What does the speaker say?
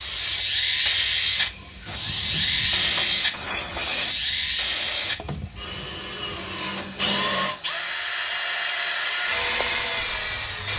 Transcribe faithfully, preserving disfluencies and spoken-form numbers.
(no speech)